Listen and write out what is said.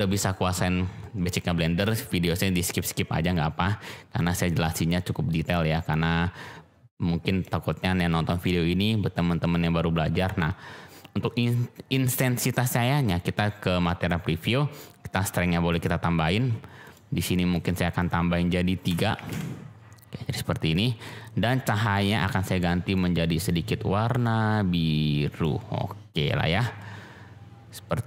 Gak bisa kuasain basicnya Blender, video saya di skip aja nggak apa, karena saya jelasinnya cukup detail ya, karena mungkin takutnya yang nonton video ini buat teman-teman yang baru belajar. Nah, untuk intensitas cahayanya kita ke material preview, kita strength-nya boleh kita tambahin. Di sini mungkin saya akan tambahin jadi 3. Oke, jadi seperti ini. Dan cahaya akan saya ganti menjadi sedikit warna biru. Oke lah ya. Seperti